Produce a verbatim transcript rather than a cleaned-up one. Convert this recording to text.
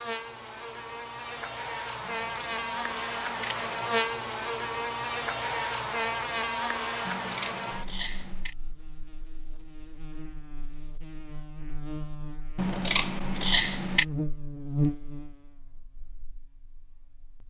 (no speech)